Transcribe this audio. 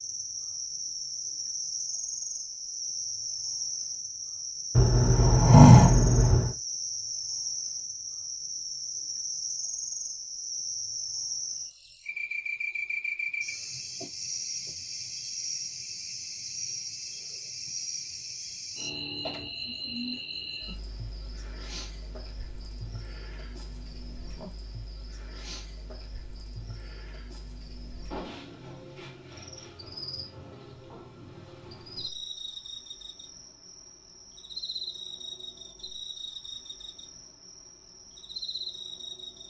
(no speech)